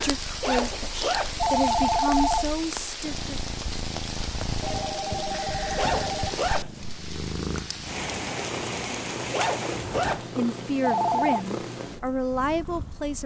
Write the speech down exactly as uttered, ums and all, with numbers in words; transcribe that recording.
It has become so stiff. In fear of Grimm, a reliable place